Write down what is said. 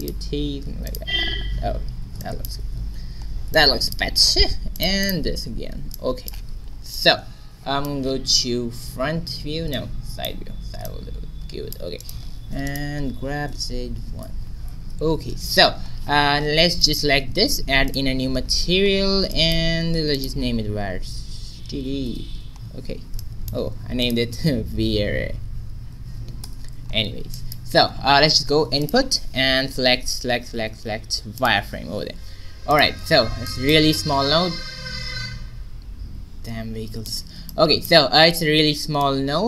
your teeth, and like that. Oh, that looks better. And this again. Okay, so I'm gonna go to front view, no, side view. Side will do good. Okay, and grab Z1. Okay, so let's just select this, add in a new material, and let's just name it VARSTD. Okay. Oh, I named it VR. Anyways, so let's just go input and select wireframe over there. Alright, so it's a really small node. Damn vehicles. Okay, so it's a really small node.